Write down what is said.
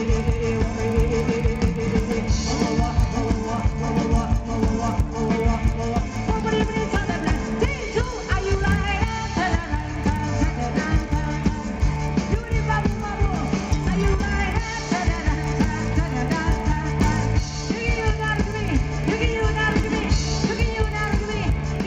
(no speech)